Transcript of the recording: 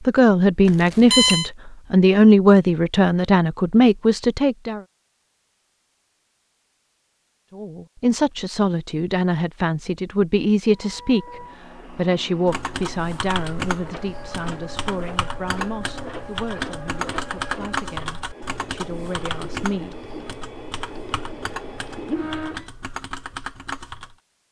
The girl had been magnificent, and the only worthy return that Anna could make was to take Darrow. In such a solitude, Anna had fancied it would be easier to speak, but as she walked beside Darrow over the deep, soundless flooring of brown moss, the words on her lips took flight again. She'd already asked me.